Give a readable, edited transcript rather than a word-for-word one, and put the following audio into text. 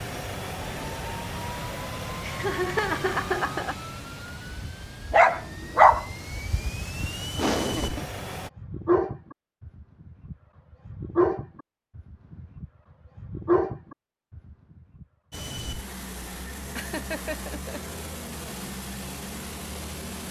(no speech)